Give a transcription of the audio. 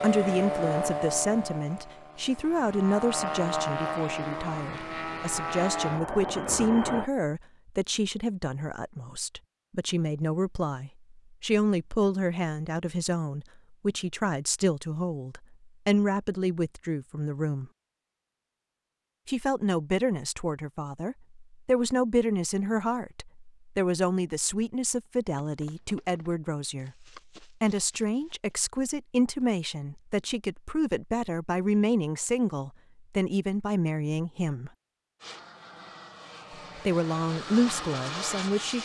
Under the influence of this sentiment, she threw out another suggestion before she retired, a suggestion with which it seemed to her that she should have done her utmost. But she made no reply. She only pulled her hand out of his own, which he tried still to hold, and rapidly withdrew from the room. She felt no bitterness toward her father. There was no bitterness in her heart. There was only the sweetness of fidelity to Edward Rozier, and a strange, exquisite intimation that she could prove it better by remaining single than even by marrying him. They were long, loose gloves on which she